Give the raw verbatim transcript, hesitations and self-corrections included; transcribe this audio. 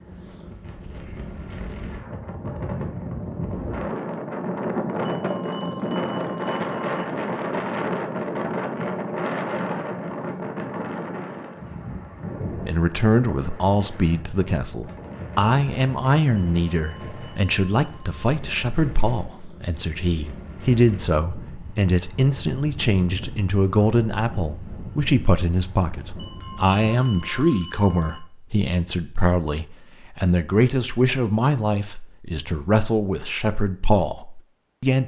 and returned with all speed to the castle. "I am Iron Kneader, and should like to fight Shepherd Paul," answered he. He did so, and it instantly changed into a golden apple, which he put in his pocket. "I am Tree Comber," he answered proudly, "and the greatest wish of my life is to wrestle with Shepherd Paul." He had